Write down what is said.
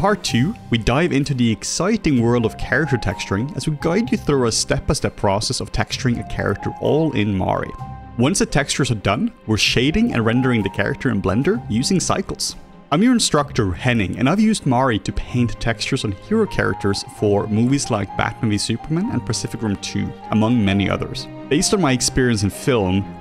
Part 2, we dive into the exciting world of character texturing as we guide you through a step-by-step process of texturing a character all in Mari. Once the textures are done, we're shading and rendering the character in Blender using cycles. I'm your instructor, Henning, and I've used Mari to paint textures on hero characters for movies like Batman v Superman and Pacific Rim 2, among many others. Based on my experience in film,